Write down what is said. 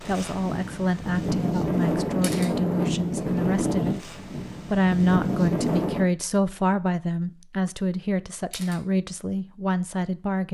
That was all excellent acting about my extraordinary delusions and the rest of it, but I am not going to be carried so far by them as to adhere to such an outrageously one-sided bargain.